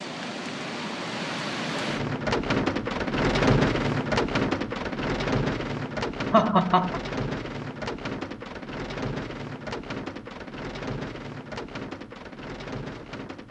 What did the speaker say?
(no speech)